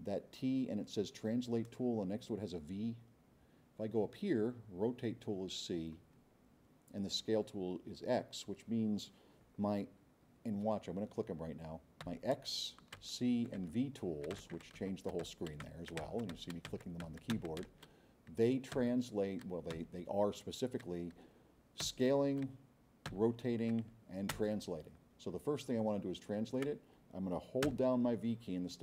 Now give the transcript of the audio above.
that T and it says translate tool, and next to it has a V. If I go up here, rotate tool is C, and the scale tool is X, which means and watch, I'm going to click them right now, my X, C, and V tools, which change the whole screen there as well, and you see me clicking them on the keyboard, they translate, well, they are specifically scaling, rotating, and translating. So the first thing I want to do is translate it. I'm going to hold down my V key in the